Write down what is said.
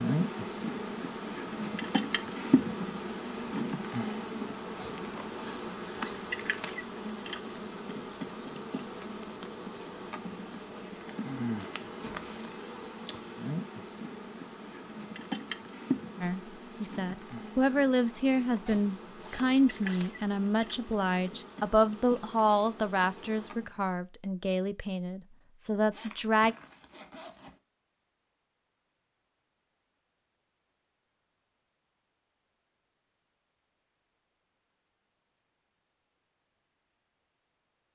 He said, "Whoever lives here has been kind to me, and I'm much obliged." Above the hall the rafters were carved and gaily painted, so that the dragon